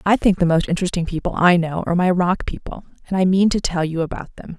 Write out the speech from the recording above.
I think the most interesting people I know are my rock people, and I mean to tell you about them.